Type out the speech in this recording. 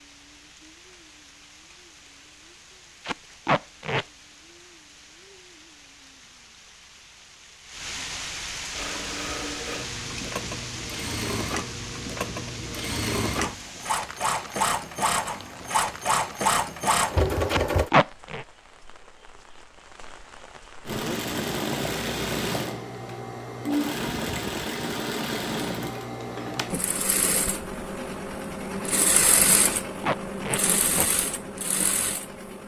(no speech)